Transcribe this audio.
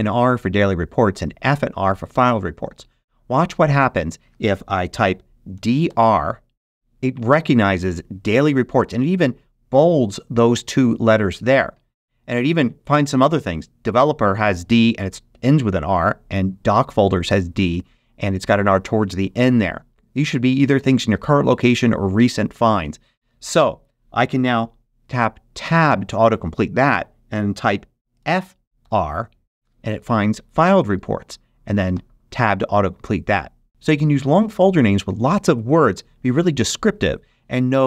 an R for daily reports, and F and R for filed reports. Watch what happens if I type DR. It recognizes daily reports and it even bolds those two letters there. And it even finds some other things. Developer has D and it ends with an R, and Doc Folders has D and it's got an R towards the end there. These should be either things in your current location or recent finds. So I can now tap Tab to autocomplete that and type FR and it finds filed reports, and then Tab to autocomplete that. So you can use long folder names with lots of words, be really descriptive, and know